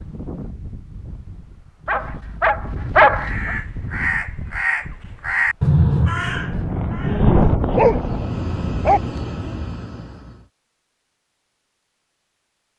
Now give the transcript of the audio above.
(no speech)